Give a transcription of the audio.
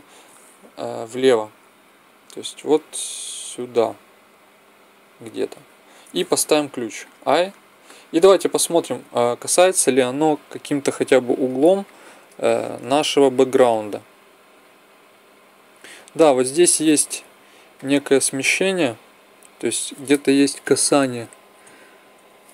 влево. То есть вот сюда где-то. И поставим ключ I. И давайте посмотрим, касается ли оно каким-то хотя бы углом нашего бэкграунда. Да, вот здесь есть некое смещение. То есть где-то есть касание